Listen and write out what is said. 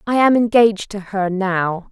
I am engaged to her now.